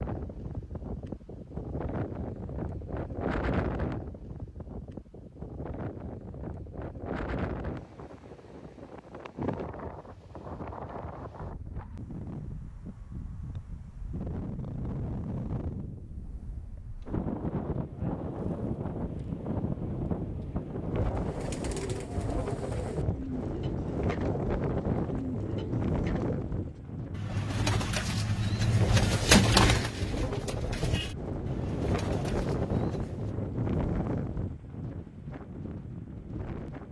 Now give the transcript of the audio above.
(no speech)